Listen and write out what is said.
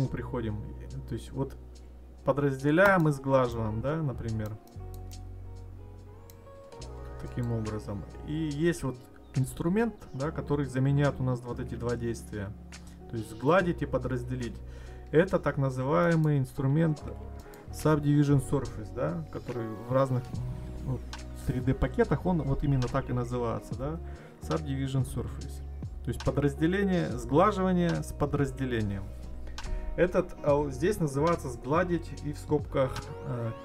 мы приходим. То есть вот подразделяем и сглаживаем, да, например. Таким образом. И есть вот инструмент, да, который заменяет у нас вот эти два действия. То есть сгладить и подразделить. Это так называемый инструмент Subdivision Surface, да, который в разных 3D пакетах он вот именно так и называется, да, Subdivision Surface. То есть подразделение, сглаживание с подразделением. Этот здесь называется сгладить и в скобках